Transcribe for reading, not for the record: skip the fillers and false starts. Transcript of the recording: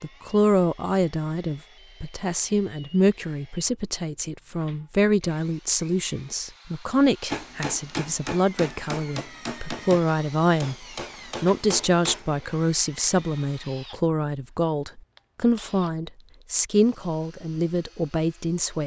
the chloroiodide of potassium and mercury precipitates it from very dilute solutions. Meconic acid gives a blood-red colour with perchloride of iron, not discharged by corrosive sublimate or chloride of gold. Confined, skin cold and livid or bathed in sweat.